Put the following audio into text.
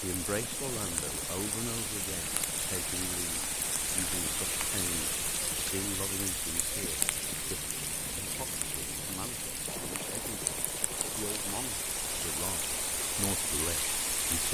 The embraced Orlando over and over again, taking lead, using such pain, being loving and sincere, with Hippocrates, Malthus, and Edinburgh, the old monarch, the right, north to the left, and